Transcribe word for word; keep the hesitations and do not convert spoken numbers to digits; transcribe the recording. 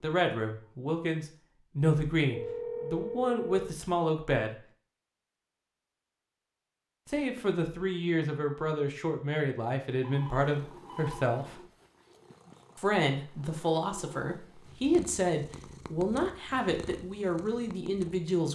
The red room. Wilkins. No, the green. The one with the small oak bed. Save for the three years of her brother's short married life, it had been part of herself. Fred, the philosopher, he had said, "We'll not have it that we are really the individuals